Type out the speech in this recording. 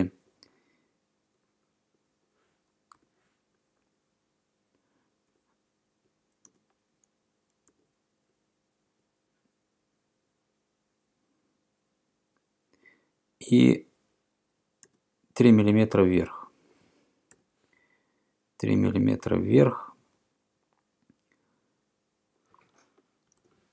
И 3 миллиметра вверх. 3 миллиметра вверх.